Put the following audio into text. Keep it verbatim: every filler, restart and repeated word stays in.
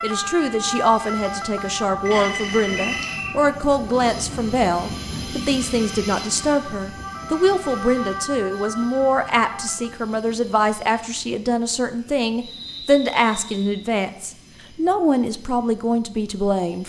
It is true that she often had to take a sharp word from Brenda, or a cold glance from Belle, but these things did not disturb her. The willful Brenda, too, was more apt to seek her mother's advice after she had done a certain thing than to ask it in advance. No one is probably going to be to blame